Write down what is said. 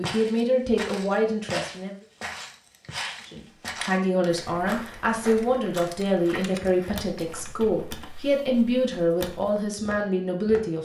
He had made her take a wide interest in everything hanging on his arm as they wandered off daily in their peripatetic school. He had imbued her with all his manly nobility of